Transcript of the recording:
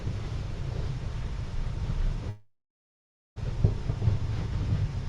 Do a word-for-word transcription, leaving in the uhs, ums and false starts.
(no speech)